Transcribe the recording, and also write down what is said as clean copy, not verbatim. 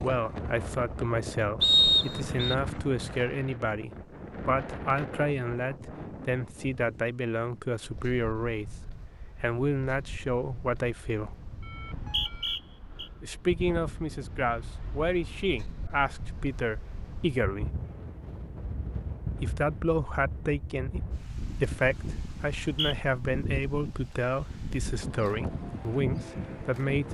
Well, I thought to myself, it is enough to scare anybody, but I'll try and let them see that I belong to a superior race, and will not show what I feel. Speaking of Mrs. Krause, where is she? Asked Peter eagerly. If that blow had taken effect, I should not have been able to tell this story. Wings that made